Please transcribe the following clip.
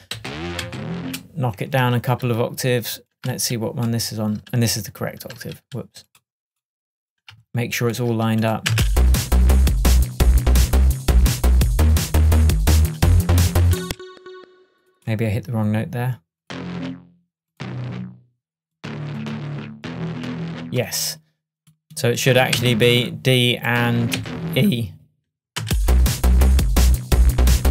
knock it down a couple of octaves. Let's see what one this is on. And this is the correct octave. Whoops. Make sure it's all lined up. Maybe I hit the wrong note there. Yes. So it should actually be D and E.